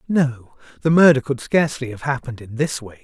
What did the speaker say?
No, the murder could scarcely have happened in this way.